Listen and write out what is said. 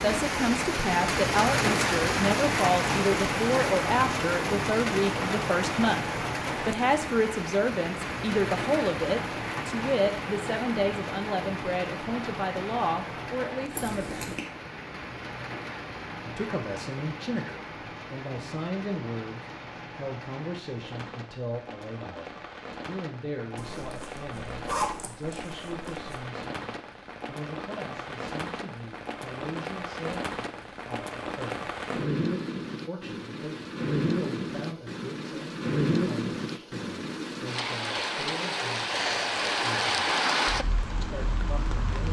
Thus it comes to pass that our Easter never falls either before or after the 3rd week of the 1st month, but has for its observance either the whole of it, to wit, the 7 days of unleavened bread appointed by the law, or at least some of them. Took a lesson in Chinook, and by signs and words held conversation until a late hour. Here and there we saw a family dexterously pursuing. There was a class that seemed to be a lazy set off the plate. Fortunately, we found a good set